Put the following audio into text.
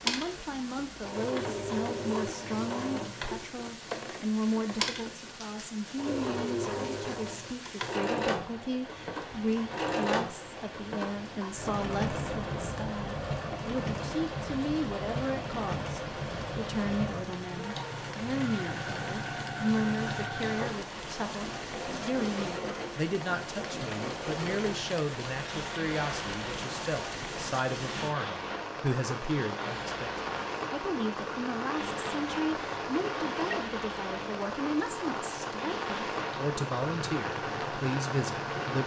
Month by month, the roads smelled more strongly of petrol and were more difficult to cross, and human beings heard each other speak with greater difficulty, breathed less of the air, and saw less of the sky. "It would be cheap to me, whatever it cost," returned the little man. "Very near, though," murmured the carrier with a chuckle. "Very near." They did not touch me, but merely showed the natural curiosity which is felt at the sight of a foreigner who has appeared unexpectedly. I believe that in the last century, men have developed the desire for work, and they must not stifle it. Or to volunteer, please visit